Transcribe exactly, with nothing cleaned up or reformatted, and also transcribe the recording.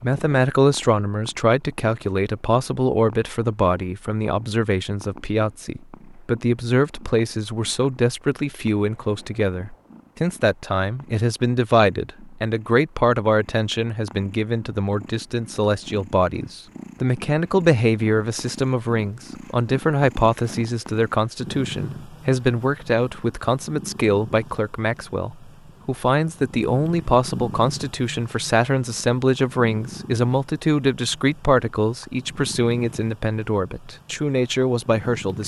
Mathematical astronomers tried to calculate a possible orbit for the body from the observations of Piazzi, but the observed places were so desperately few and close together. Since that time, it has been divided, and a great part of our attention has been given to the more distant celestial bodies. The mechanical behavior of a system of rings, on different hypotheses as to their constitution, has been worked out with consummate skill by Clerk Maxwell, who finds that the only possible constitution for Saturn's assemblage of rings is a multitude of discrete particles, each pursuing its independent orbit. True nature was by Herschel discovered.